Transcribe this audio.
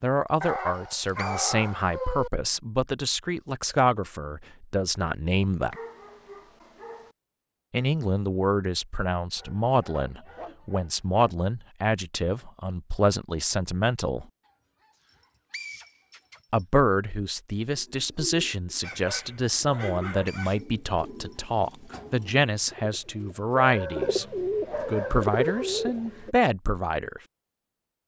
There are other arts serving the same high purpose, but the discreet lexicographer does not name them. In England, the word is pronounced maudlin, whence maudlin, adjective, unpleasantly sentimental. A bird whose thievish disposition suggested to someone that it might be taught to talk. The genus has two varieties, good providers and bad providers.